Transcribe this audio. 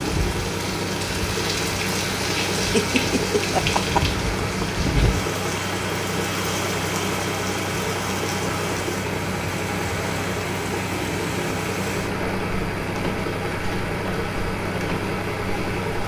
(no speech)